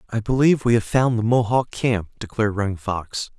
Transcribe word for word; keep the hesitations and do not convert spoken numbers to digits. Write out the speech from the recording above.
I believe we have found the Mohawk camp, declared Running Fox.